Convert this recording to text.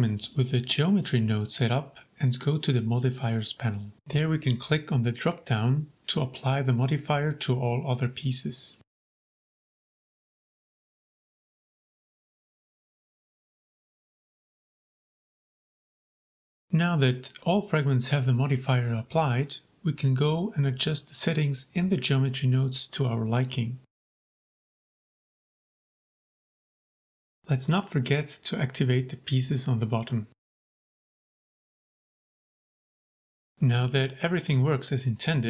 with the geometry node set up and go to the modifiers panel. There we can click on the drop-down to apply the modifier to all other pieces. Now that all fragments have the modifier applied, we can go and adjust the settings in the geometry nodes to our liking. Let's not forget to activate the pieces on the bottom. Now that everything works as intended,